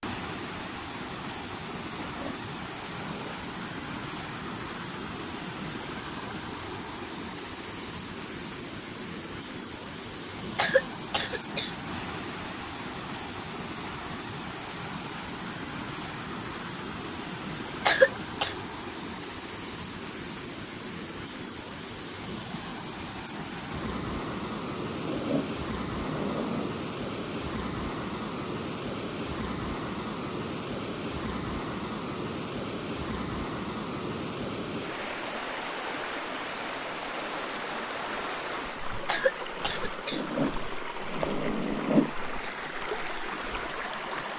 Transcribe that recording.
(no speech)